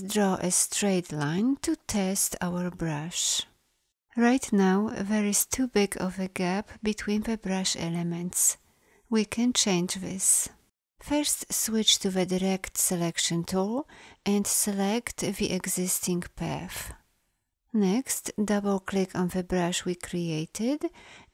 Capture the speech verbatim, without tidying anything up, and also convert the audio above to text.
draw a straight line to test our brush. Right now there is too big of a gap between the brush elements. We can change this. First switch to the Direct Selection tool and select the existing path. Next, double-click on the brush we created